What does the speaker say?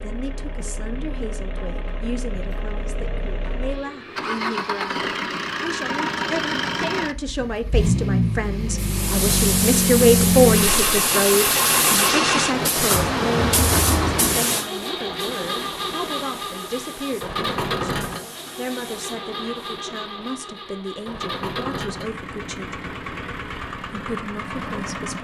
Then they took a slender hazel twig, using it as well as thick group, and they laughed when he growled, "I shall not ever dare to show my face to my friends. I wish you had missed your way before you took this road." And the big society player learned to another word, hobbled off and disappeared at the end. Their mother said the beautiful child must have been the angel who watches over good children. A good and awful place was